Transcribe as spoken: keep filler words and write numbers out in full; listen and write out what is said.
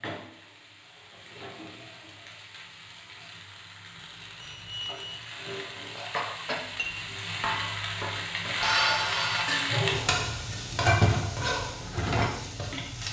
(no speech)